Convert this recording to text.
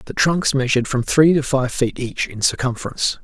The trunks measured from 3 to 5 feet each in circumference.